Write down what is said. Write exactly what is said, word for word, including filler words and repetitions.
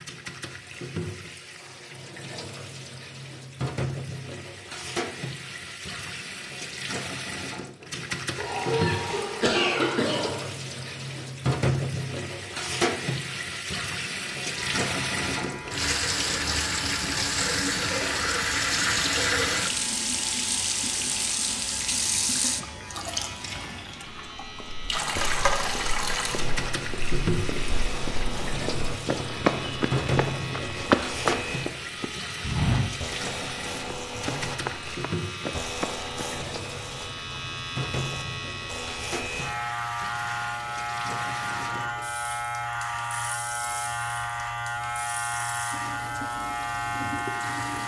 (no speech)